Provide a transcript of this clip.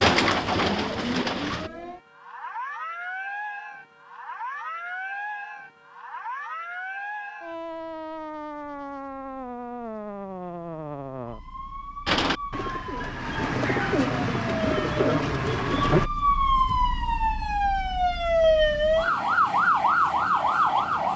(no speech)